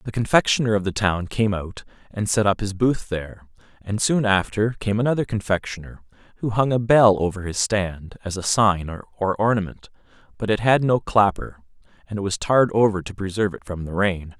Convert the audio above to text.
The confectioner of the town came out and set up his booth there, and soon after came another confectioner, who hung a bell over his stand as a sign or ornament, but it had no clapper, and it was tarred over to preserve it from the rain.